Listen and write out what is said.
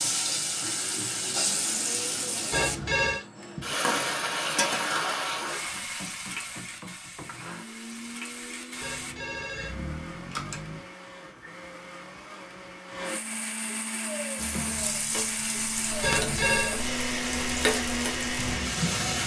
(no speech)